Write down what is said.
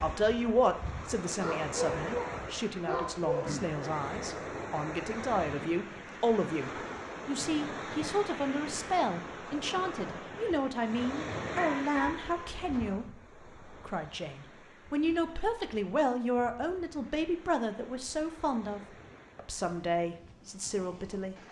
"I'll tell you what," said the Semi-Ant suddenly, shooting out its long snail's eyes. "I'm getting tired of you. All of you." "You see, he's sort of under a spell. Enchanted. You know what I mean." "Oh, Lamb, how can you?" cried Jane. "When you know perfectly well you're our own little baby brother that we're so fond of." "Some day," said Cyril bitterly.